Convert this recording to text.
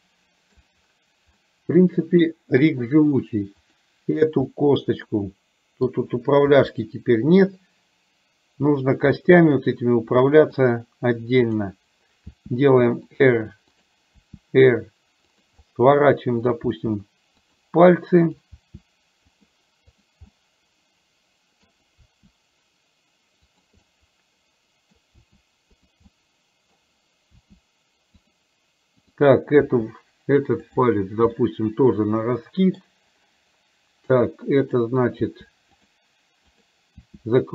В принципе, риг живучий. Эту косточку, тут управляшки теперь нет. Нужно костями вот этими управляться отдельно. Делаем R. Сворачиваем, допустим, пальцы. Так, этот палец, допустим, тоже на раскид. Так, это значит закрутить.